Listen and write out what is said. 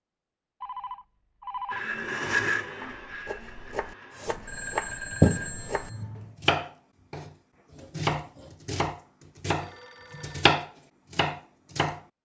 (no speech)